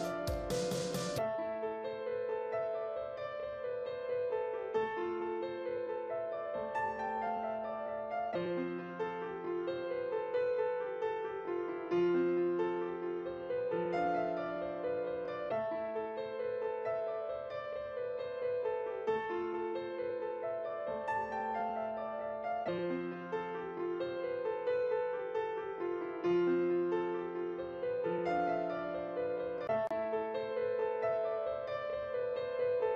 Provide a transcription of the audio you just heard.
(no speech)